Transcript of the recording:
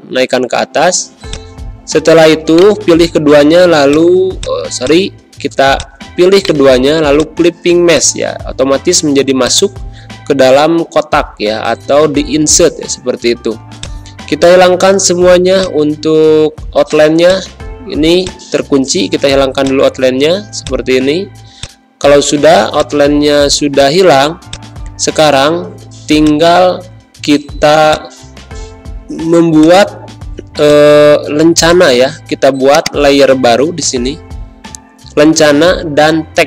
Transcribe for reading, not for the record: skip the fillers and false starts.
naikkan ke atas. Setelah itu pilih keduanya, lalu kita pilih keduanya lalu clipping mesh ya, otomatis menjadi masuk ke dalam kotak ya, atau di insert ya, seperti itu. Kita hilangkan semuanya untuk outline-nya. Ini terkunci, kita hilangkan dulu outline-nya seperti ini. Kalau sudah outline-nya sudah hilang, sekarang tinggal kita membuat lencana ya. Kita buat layer baru di sini, lencana dan tag